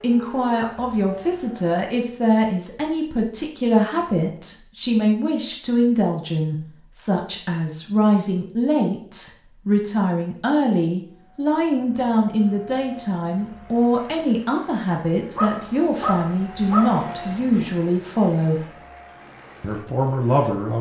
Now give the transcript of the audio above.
Inquire of your visitor if there is any particular habit she may wish to indulge in, such as rising late, retiring early, lying down in the daytime, or any other habit that your family do not usually follow. Her former lover